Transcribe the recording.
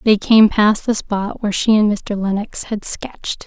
They came past the spot where she and Mr. Lennox had sketched.